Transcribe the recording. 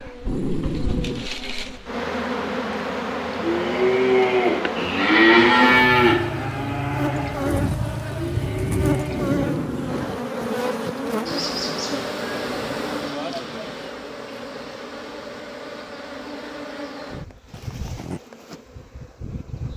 (no speech)